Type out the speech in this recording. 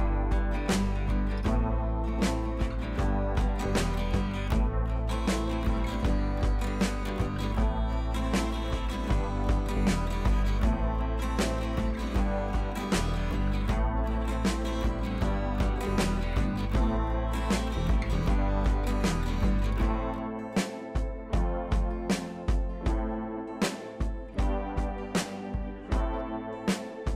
(no speech)